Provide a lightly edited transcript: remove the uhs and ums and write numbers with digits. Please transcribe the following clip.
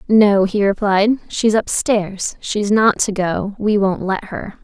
"No," he replied. "She's upstairs. She's not to go. We won't let her."